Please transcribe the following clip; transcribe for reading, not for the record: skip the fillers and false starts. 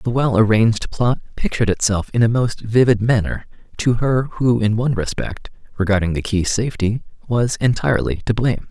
The well-arranged plot pictured itself in a most vivid manner to her who, in one respect, regarding the key's safety, was entirely to blame.